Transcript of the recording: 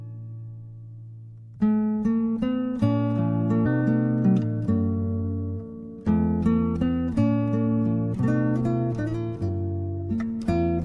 (no speech)